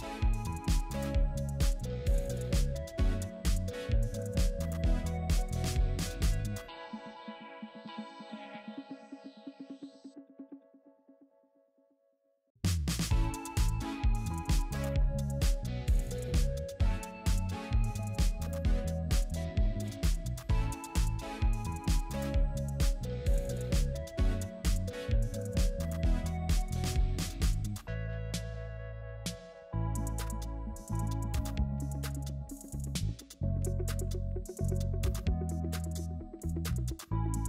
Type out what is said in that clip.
(no speech)